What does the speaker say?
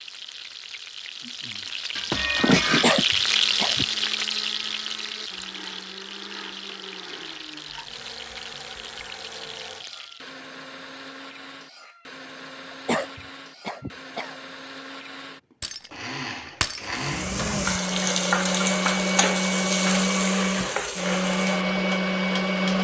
(no speech)